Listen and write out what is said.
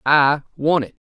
I want it.